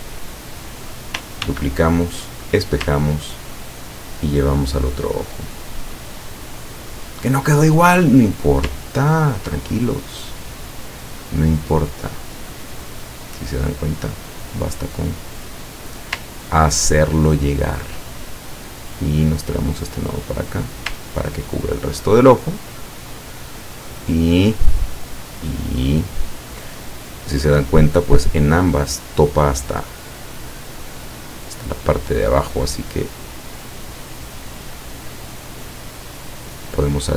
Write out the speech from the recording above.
Duplicamos, espejamos y llevamos al otro ojo. Que no quedó igual, no importa, tranquilos, no importa. Si se dan cuenta, basta con hacerlo llegar. Y nos traemos este nodo para acá, para que cubra el resto del ojo. Y si se dan cuenta, pues en ambas topa hasta la parte de abajo, así que podemos